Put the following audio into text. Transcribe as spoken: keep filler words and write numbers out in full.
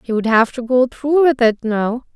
He would have to go through with it now.